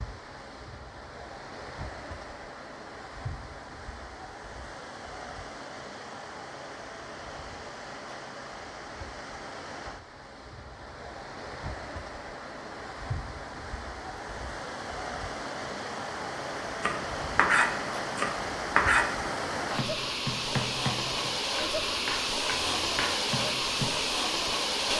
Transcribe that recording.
(no speech)